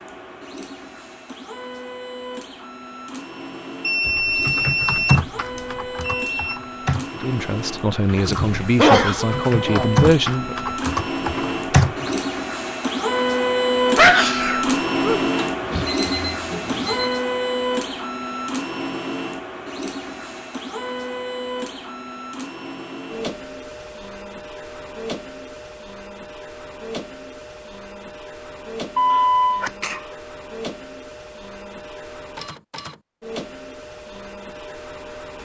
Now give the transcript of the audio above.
Interest, not only as a contribution to the psychology of inversion,